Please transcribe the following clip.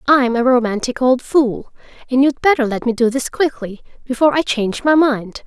I'm a romantic old fool, and you'd better let me do this quickly, before I change my mind.